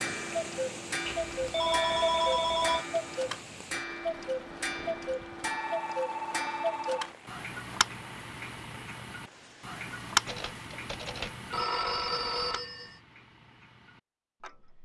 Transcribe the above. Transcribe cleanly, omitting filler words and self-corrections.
(no speech)